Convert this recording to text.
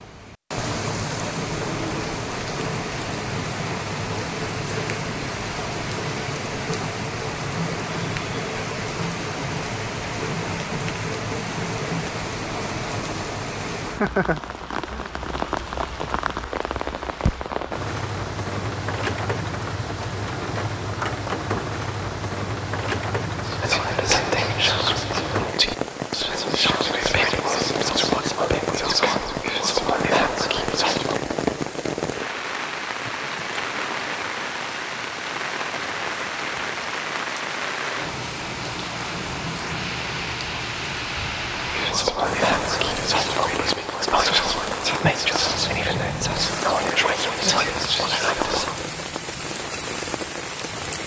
(no speech)